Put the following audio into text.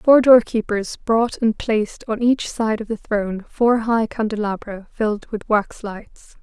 4 doorkeepers brought and placed on each side of the throne 4 high candelabra filled with wax lights.